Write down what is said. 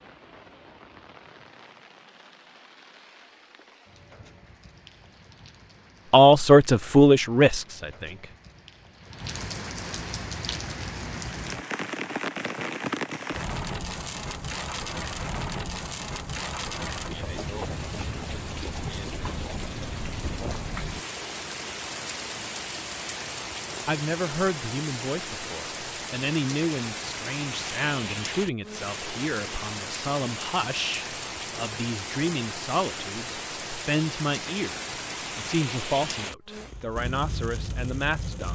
All sorts of foolish risks, I think. I've never heard the human voice before, and any new and strange sound intruding itself here upon the solemn hush of these dreaming solitudes bends my ear. It seems a false note, like the rhinoceros and the mastodon.